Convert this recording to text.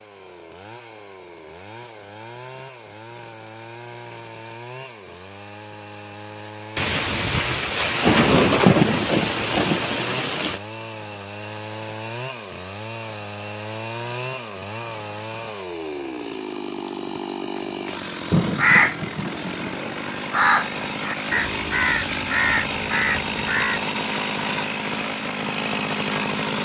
(no speech)